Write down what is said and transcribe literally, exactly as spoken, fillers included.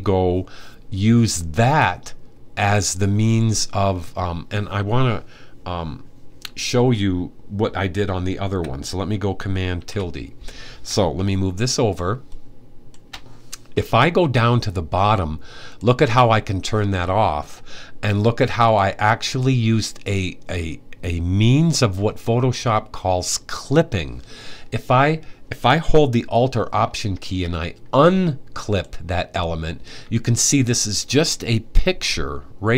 go use that as the means of, um, and I want to um, show you what I did on the other one. So let me go Command tilde. So let me move this over. If I go down to the bottom, look at how I can turn that off, and look at how I actually used a, a, a means of what Photoshop calls clipping. If I If I hold the Alt or Option key and I unclip that element, you can see this is just a picture right